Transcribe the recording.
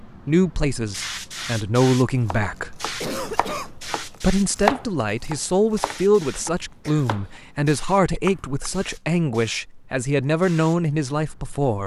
new places, and no looking back. But instead of delight, his soul was filled with such gloom, and his heart ached with such anguish as he had never known in his life before.